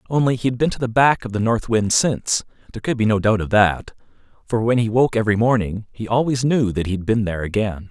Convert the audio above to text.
Only he'd been to the back of the north wind since. There could be no doubt of that. For when he woke every morning, he always knew that he'd been there again.